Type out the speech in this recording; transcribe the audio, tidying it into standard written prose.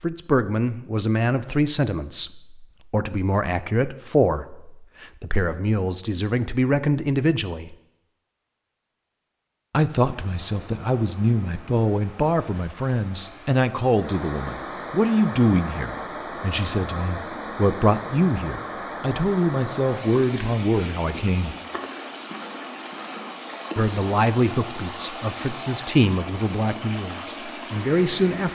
Fritz Bergmann was a man of 3 sentiments, or to be more accurate, 4, the pair of mules deserving to be reckoned individually. I thought to myself that I was near my foe and far from my friends, and I called to the woman, "What are you doing here?" And she said to me, "What brought you here?" I told her myself word upon word how I came. Heard the lively hoofbeats of Fritz's team of little black mules, and very soon after